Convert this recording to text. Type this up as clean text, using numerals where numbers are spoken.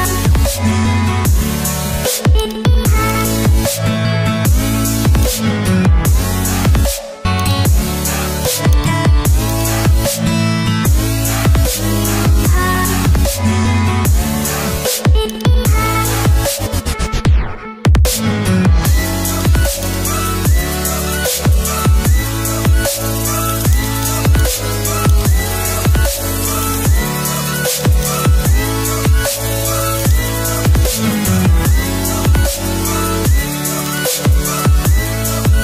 (no speech)